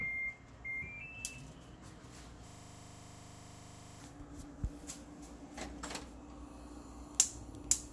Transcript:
(no speech)